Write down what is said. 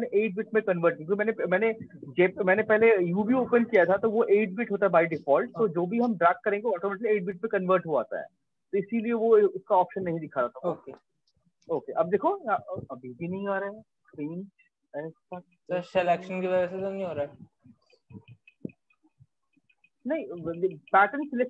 8 bit में convert, क्योंकि मैंने पहले यूवी ओपन किया था तो वो 8 बिट होता है बाय डिफॉल्ट, तो जो भी हम ड्रैग करेंगे ऑटोमेटिकली 8 बिट पे कन्वर्ट हो आता है, तो इसीलिए वो उसका ऑप्शन नहीं दिखा रहा था। ओके अब देखो अभी भी नहीं आ रहा है स्क्रीन, तो सिलेक्शन की वजह से तो नहीं हो रहा है। नहीं, पैटर्न सिलेक्शन